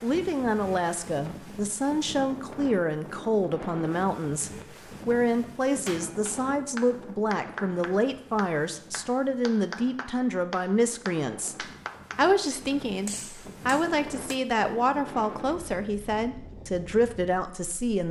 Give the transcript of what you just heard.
Leaving Unalaska, the sun shone clear and cold upon the mountains, where in places the sides looked black from the late fires started in the deep tundra by miscreants. I was just thinking, I would like to see that waterfall closer, he said. Ted drifted out to sea in